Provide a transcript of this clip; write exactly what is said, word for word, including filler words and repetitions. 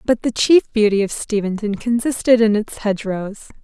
But the chief beauty of Steventon consisted in its hedgerows.